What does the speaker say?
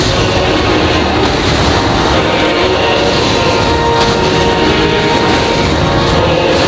(no speech)